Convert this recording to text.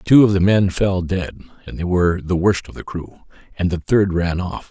2 of the men fell dead, and they were the worst of the crew, and the 3rd ran off.